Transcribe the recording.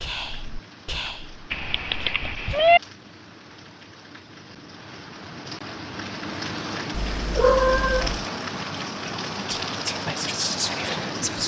(no speech)